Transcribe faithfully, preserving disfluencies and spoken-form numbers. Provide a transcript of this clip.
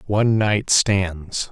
One night stands.